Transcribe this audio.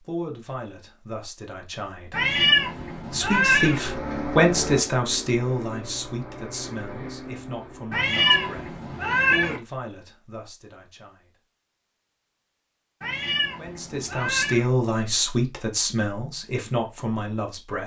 Forward, Violet, thus did I chide. Sweet thief, whence didst thou steal thy sweet that smells, if not from my nut breath? Forward, Violet, thus did I chide. Whence didst thou steal thy sweet that smells, if not from my love's breath?